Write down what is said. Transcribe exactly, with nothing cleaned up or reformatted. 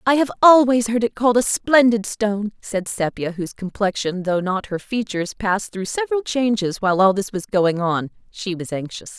"I have always heard it called a splendid stone," said Sepia, whose complexion, though not her features, passed through several changes while all this was going on. She was anxious.